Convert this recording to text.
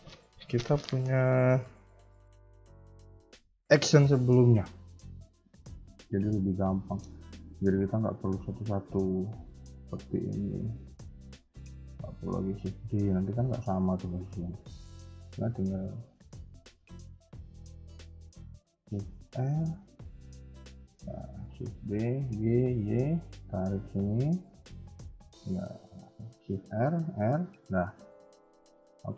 kita punya action sebelumnya, jadi lebih gampang, jadi kita nggak perlu satu-satu seperti ini, nggak perlu lagi shift D, nanti kan nggak sama tuh posisinya. Nah tinggal shift L, nah, shift B, G, Y, tarik sini, nah, shift R, nah